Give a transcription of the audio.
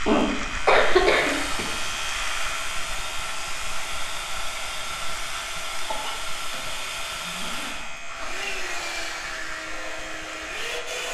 (no speech)